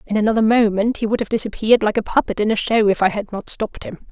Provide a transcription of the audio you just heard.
In another moment he would have disappeared like a puppet in a show if I had not stopped him.